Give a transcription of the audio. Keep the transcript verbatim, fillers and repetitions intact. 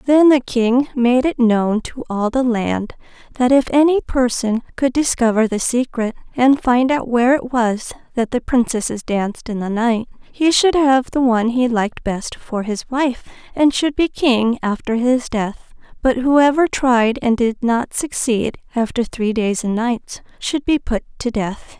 Then the king made it known to all the land that if any person could discover the secret and find out where it was that the princesses danced in the night, he should have the one he liked best for his wife, and should be king after his death. But whoever tried and did not succeed after three days and nights should be put to death.